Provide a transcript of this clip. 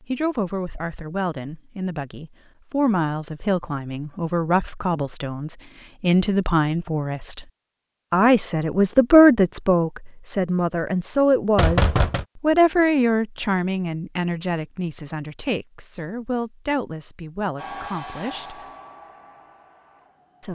He drove over with Arthur Weldon in the buggy 4 miles of hill climbing over rough cobblestones into the pine forest. "I said it was the bird that spoke," said Mother, and so it was. "Whatever your charming and energetic nieces undertake, sir, will doubtless be well accomplished."